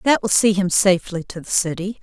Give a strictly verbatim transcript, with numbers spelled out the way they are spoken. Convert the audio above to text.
That will see him safely to the city.